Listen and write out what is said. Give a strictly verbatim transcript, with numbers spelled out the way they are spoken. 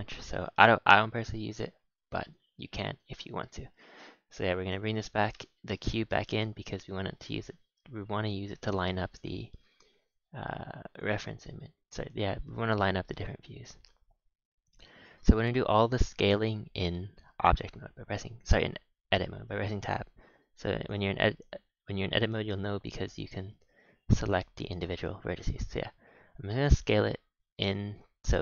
So I don't I don't personally use it, but you can if you want to. So yeah, we're gonna bring this back, the cube back in, because we want it to use it. We want to use it to line up the uh, reference image. So yeah, we want to line up the different views. So we're gonna do all the scaling in object mode by pressing, sorry, in edit mode by pressing tab. So when you're in ed when you're in edit mode, you'll know because you can select the individual vertices. So yeah, I'm gonna scale it in.